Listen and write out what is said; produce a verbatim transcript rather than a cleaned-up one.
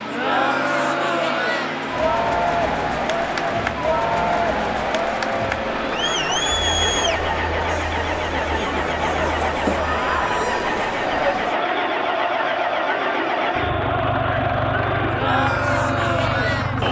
Close.